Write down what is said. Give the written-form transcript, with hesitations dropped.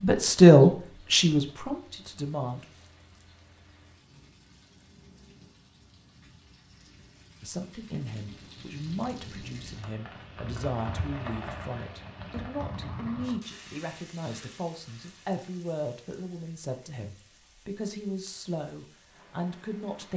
But still, she was prompted to demand something in him which might produce in him a desire to be relieved from it. He did not immediately recognize the falseness of every word that the woman said to him, because he was slow and could not